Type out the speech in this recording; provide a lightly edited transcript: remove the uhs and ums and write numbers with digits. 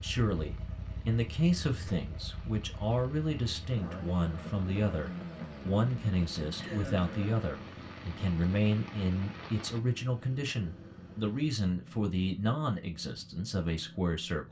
Surely, in the case of things which are really distinct one from the other, one can exist without the other, and can remain in its original condition. The reason for the non-existence of a square circle